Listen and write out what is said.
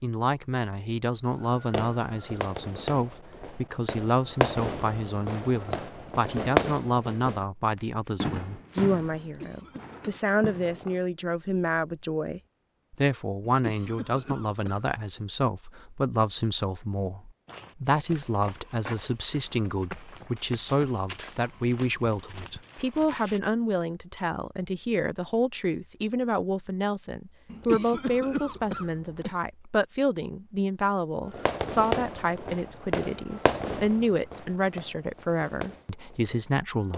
In like manner, he does not love another as he loves himself, because he loves himself by his own will, but he does not love another by the other's will. You are my hero. The sound of this nearly drove him mad with joy. Therefore, one angel does not love another as himself, but loves himself more. That is loved as a subsisting good, which is so loved that we wish well to it. People have been unwilling to tell and to hear the whole truth, even about Wolfe and Nelson, who were both favorable specimens of the type. But Fielding, the infallible, saw that type in its quiddity, and knew it and registered it forever. Is his natural love.